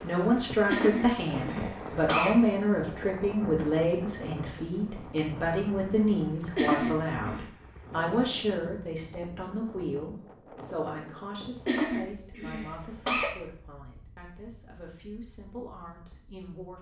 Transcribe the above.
No one struck with the hand, but all manner of tripping with legs and feet and butting with the knees was allowed. I was sure they stepped on the wheel, so I cautiously placed my moccasined foot upon it. Practice of a few simple arts in warfare